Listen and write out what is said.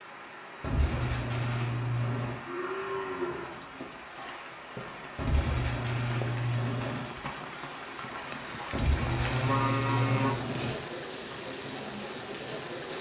(no speech)